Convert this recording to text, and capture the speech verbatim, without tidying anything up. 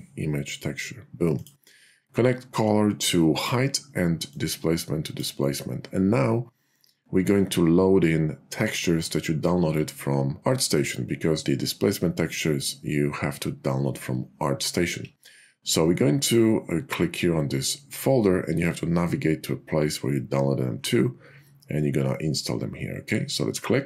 image texture. Boom. Connect color to height and displacement to displacement. And now we're going to load in textures that you downloaded from ArtStation, because the displacement textures you have to download from ArtStation. So we're going to uh, click here on this folder, and you have to navigate to a place where you downloaded them to, and you're gonna install them here. Okay, so let's click.